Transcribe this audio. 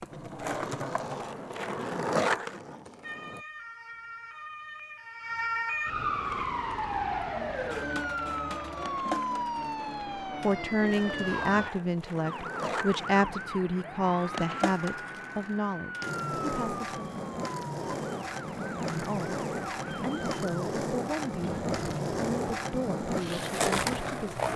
For turning to the active intellect, which aptitude he calls the habit of knowledge. And so the one beautiful, only the door through which he enters to this